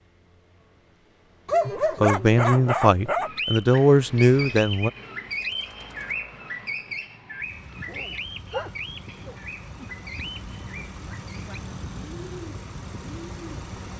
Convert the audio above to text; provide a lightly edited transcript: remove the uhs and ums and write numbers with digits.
of abandoning the fight, and the Delawares knew that unless